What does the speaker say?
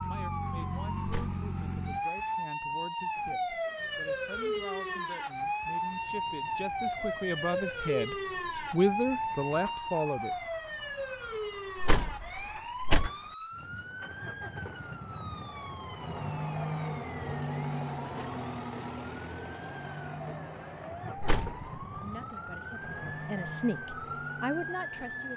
Myers made one hurried movement of his right hand towards his hip, but a sudden growl from Brittany made him shift it just as quickly above his head. Whizzer, the left, followed it. Nothing but a hypocrite and a sneak. I would not trust you